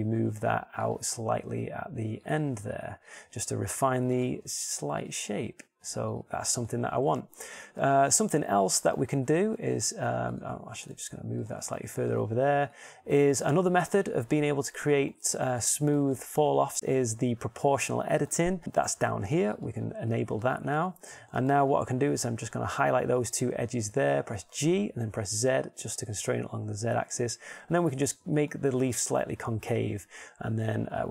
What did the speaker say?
Move that out slightly at the end there, just to refine the slight shape. So that's something that I want. Something else that we can do is, I'm actually just going to move that slightly further over there, is another method of being able to create smooth fall-offs is the proportional editing. That's down here. We can enable that now. And now what I can do is I'm just going to highlight those two edges there, press G and then press Z just to constrain it along the Z axis. And then we can just make the leaf slightly concave, and then